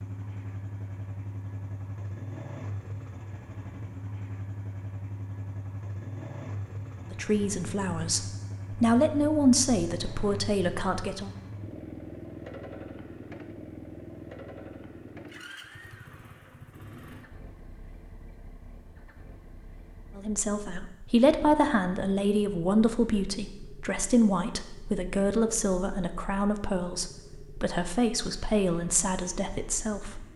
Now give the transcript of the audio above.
The trees and flowers. Now let no one say that a poor tailor can't get on. Himself out. He led by the hand a lady of wonderful beauty, dressed in white, with a girdle of silver and a crown of pearls, but her face was pale and sad as death itself.